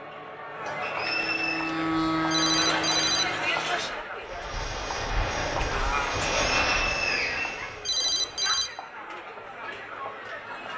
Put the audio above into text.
(no speech)